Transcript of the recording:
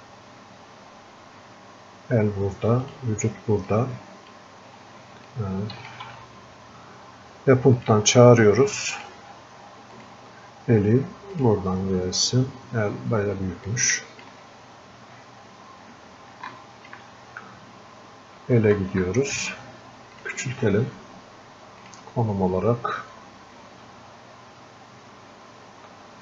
El burada, vücut burada. Append'dan çağırıyoruz. Eli buradan gelsin. El bayağı büyükmüş. Ele gidiyoruz. Küçültelim. Konum olarak